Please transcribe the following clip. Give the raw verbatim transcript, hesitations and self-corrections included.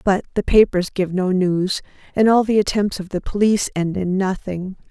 But the papers give no news, and all the attempts of the police end in nothing.